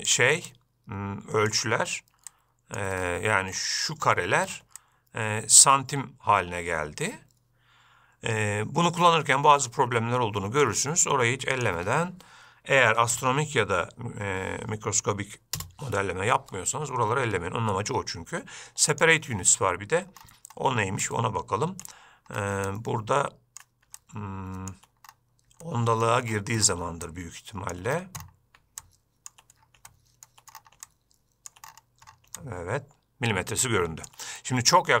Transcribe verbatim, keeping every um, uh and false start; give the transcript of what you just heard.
şey ölçüler e, yani şu kareler e, santim haline geldi. E, bunu kullanırken bazı problemler olduğunu görürsünüz. Orayı hiç ellemeden, eğer astronomik ya da e, mikroskobik modelleme yapmıyorsanız oraları ellemeyin. Onun amacı o çünkü. Separate units var bir de. O neymiş ona bakalım. E, burada hmm, ondalığa girdiği zamandır büyük ihtimalle. Evet. Milimetresi göründü. Şimdi çok